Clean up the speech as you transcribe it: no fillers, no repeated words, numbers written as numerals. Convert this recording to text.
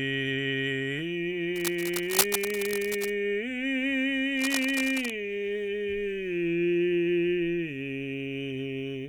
(no speech)